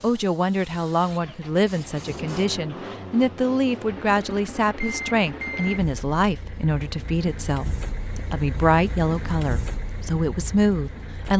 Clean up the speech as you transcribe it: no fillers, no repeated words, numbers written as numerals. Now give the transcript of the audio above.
Ojo wondered how long one could live in such a condition, and if the leaf would gradually sap his strength and even his life in order to feed itself. Of a bright yellow color, so it was smooth, and